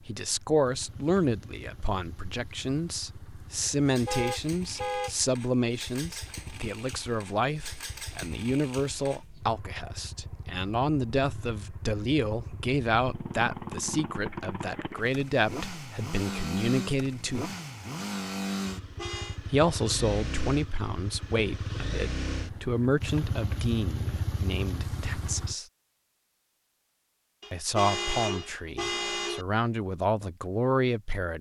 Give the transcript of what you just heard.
He discoursed learnedly upon projections, cementations, sublimations, the elixir of life, and the universal alkahest, and on the death of Delille gave out that the secret of that great adept had been communicated to him. He also sold 20 pounds weight of it to a merchant of Digne named Taxis. I saw a palm tree surrounded with all the glory of paradise.